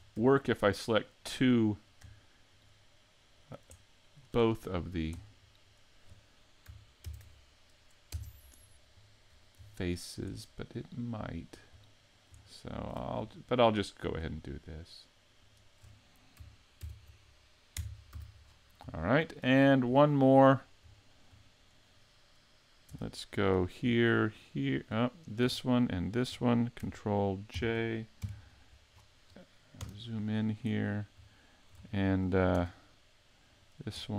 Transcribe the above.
work if I select both of the faces, but it might. So I'll just go ahead and do this. All right, and one more. Let's go here, this one and this one, Control J. Zoom in here, and this one.